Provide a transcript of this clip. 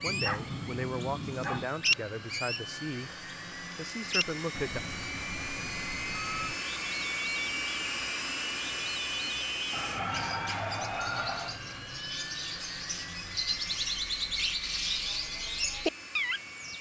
One day, when they were walking up and down together beside the sea serpent looked at